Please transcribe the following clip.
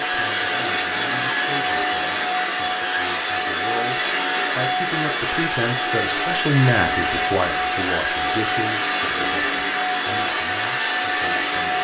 And I am so grateful to be of the world by keeping up the pretense that a special knack is required for washing dishes, for cooking some yummy dinner, or for